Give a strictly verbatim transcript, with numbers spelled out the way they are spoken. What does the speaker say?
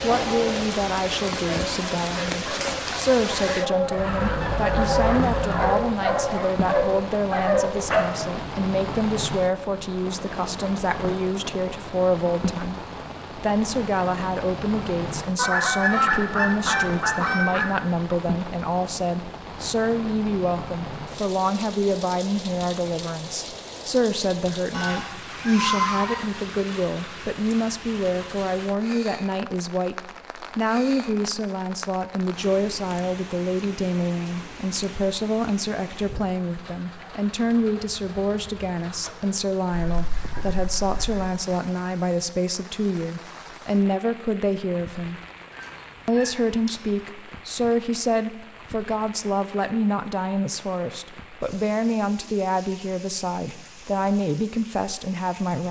"What will ye that I shall do?" said Galahad. "Sir," said the gentlewoman, "that ye send after all the knights hither that hold their lands of this castle, and make them to swear for to use the customs that were used heretofore of old time." Then Sir Galahad opened the gates, and saw so much people in the streets that he might not number them, and all said: "Sir, ye be welcome, for long have we abiden here our deliverance." "Sir," said the hurt knight, "ye shall have it with a good will, but ye must beware, for I warn you that knight is wight. Now leave we Sir Launcelot in the Joyous Isle with the Lady Dame Elaine, and Sir Percivale and Sir Ector playing with them, and turn we to Sir Bors de Ganis and Sir Lionel, that had sought Sir Launcelot nigh by the space of two year, and never could they hear of him. When Melias heard him speak, "Sir," he said, "for God's love let me not die in this forest, but bear me unto the abbey here beside, that I may be confessed and have my right."